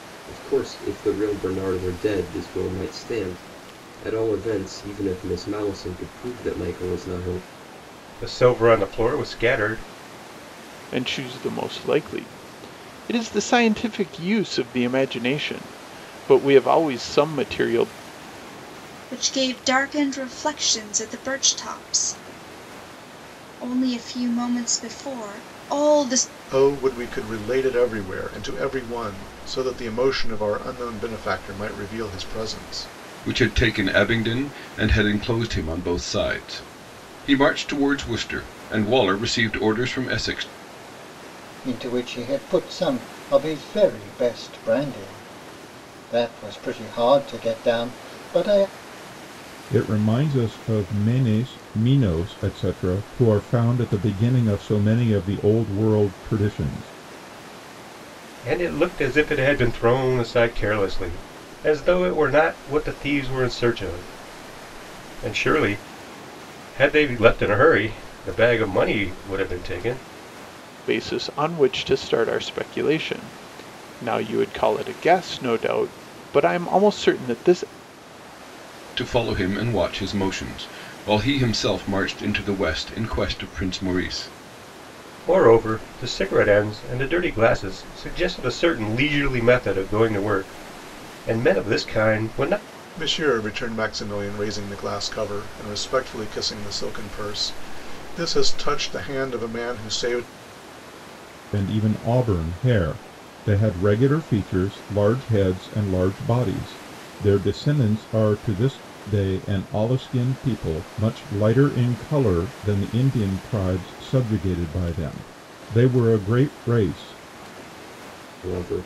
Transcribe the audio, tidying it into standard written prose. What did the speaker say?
Of course, if the real Bernard were dead, this will might stand. At all events, even if Miss Malison could prove that Michael was not home. The silver on the floor was scattered. And choose the most likely. It is the scientific use of the imagination, but we have always some material which gave darkened reflections at the birch tops. Only a few moments before, all this... Oh, would we could relate it everywhere, and to every one, so that the emotion of our unknown benefactor might reveal his presence. Which had taken Abingdon, and had enclosed him on both sides. He marched towards Worcester, and Waller received orders from Essex, into which he had put some of his very best brandy. That was pretty hard to get down, but It reminds us of Menes, Minos, etc., who are found at the beginning of so many of the old world traditions. And it looked as if it had been thrown aside carelessly, as though it were not what the thieves were in search of. And surely, had they left in a hurry, the bag of money would have been taken. Basis on which to start our speculation. Now you would call it a guess, no doubt, but I am almost certain that this... to follow him and watch his motions, while he himself marched into the west in quest of Prince Maurice. Moreover, the cigarette ends and the dirty glasses suggested a certain leisurely method of going to work, and men of this kind would not... Monsieur, returned Maximilian, raising the glass cover and respectfully kissing the silken purse, this has touched the hand of a man who saved... and even auburn hair. They had regular features, large heads, and large bodies. Their descendants are to this day an olive-skinned people, much lighter in color than the Indian tribes subjugated by them. They were a great race. However,